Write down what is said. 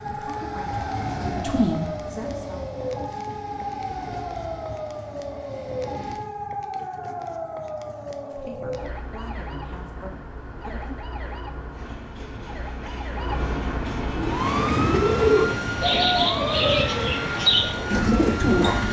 Tween. Is that spelled? Paper, black and a half burnt.